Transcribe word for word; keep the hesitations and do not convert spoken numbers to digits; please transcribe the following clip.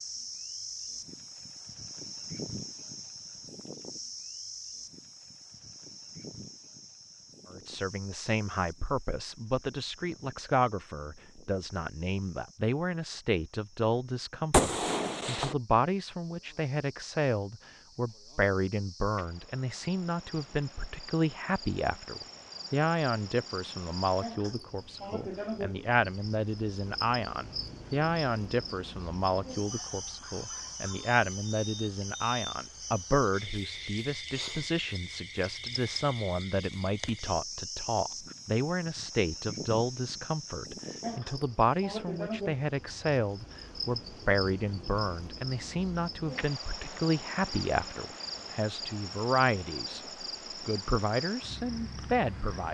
Serving the same high purpose, but the discreet lexicographer does not name them. They were in a state of dull discomfort until the bodies from which they had exhaled were buried and burned, and they seemed not to have been particularly happy afterward. The ion differs from the molecule of the corpuscle and the atom in that it is an ion. The ion differs from the molecule of the corpuscle and the atom in that it is an ion. A bird whose thievish disposition suggested to someone that it might be taught to talk. They were in a state of dull discomfort until the bodies from which they had exhaled were buried and burned, and they seemed not to have been particularly happy afterward. Has two varieties: good providers and bad providers.